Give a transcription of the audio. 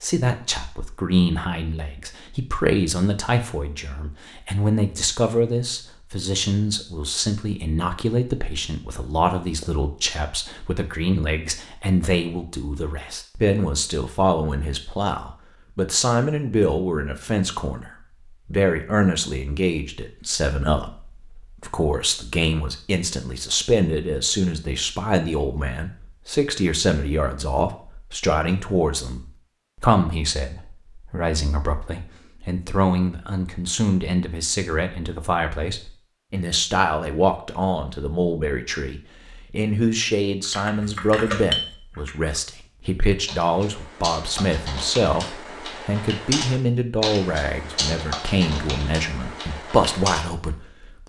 See that chap with green hind legs? He preys on the typhoid germ, and when they discover this, physicians will simply inoculate the patient with a lot of these little chaps with the green legs, and they will do the rest. Ben was still following his plow, but Simon and Bill were in a fence corner, very earnestly engaged at 7-Up. Of course, the game was instantly suspended as soon as they spied the old man, 60 or 70 yards off, striding towards them. "Come," he said, rising abruptly, and throwing the unconsumed end of his cigarette into the fireplace. In this style they walked on to the mulberry tree, in whose shade Simon's brother Ben was resting. He pitched dollars with Bob Smith himself, and could beat him into doll rags whenever it came to a measurement, and bust wide open